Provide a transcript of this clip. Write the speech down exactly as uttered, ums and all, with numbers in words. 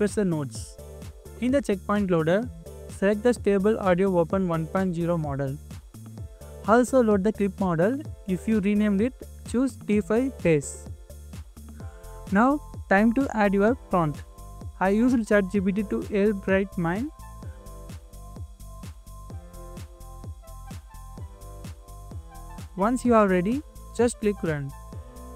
press the notes. In the checkpoint loader, select the Stable Audio Open one point zero model. Also load the clip model. If you renamed it, choose T five Pace. Now time to add your prompt. I used ChatGPT to help write mine. Once you are ready, just click Run.